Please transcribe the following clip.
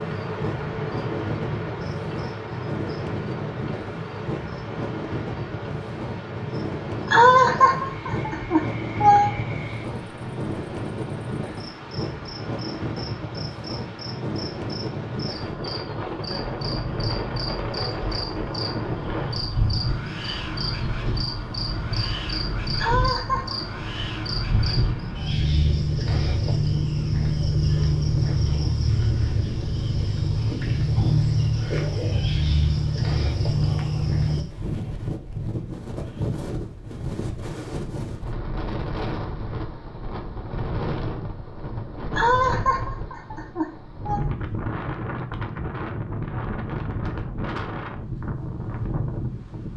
(no speech)